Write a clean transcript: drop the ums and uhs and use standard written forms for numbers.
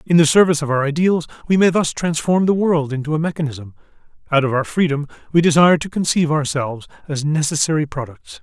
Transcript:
In the service of our ideals, we may thus transform the world into a mechanism. Out of our freedom, we desire to conceive ourselves as necessary products.